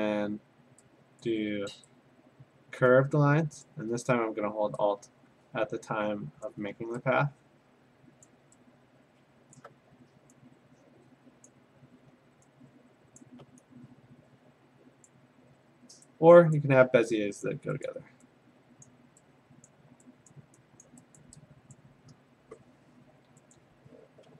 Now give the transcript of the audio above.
and do curved lines, and this time I'm going to hold Alt at the time of making the path. Or you can have Beziers that go together.